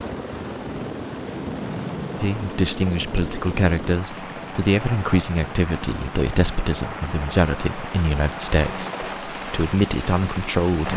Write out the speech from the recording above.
distinguished political characters to the ever-increasing activity of the despotism of the majority in the United States to admit its uncontrolled